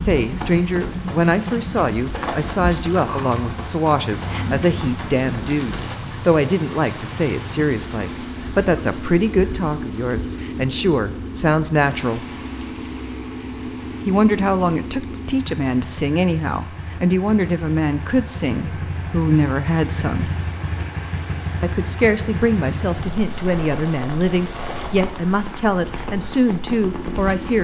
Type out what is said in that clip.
Say, stranger, when I first saw you, I sized you up along with the Siwashes as a heat-damn dude. Though I didn't like to say it serious-like. But that's a pretty good talk of yours. And sure, sounds natural. He wondered how long it took to teach a man to sing anyhow. And he wondered if a man could sing, who never had sung. I could scarcely bring myself to hint to any other man living. Yet I must tell it, and soon too, or I fear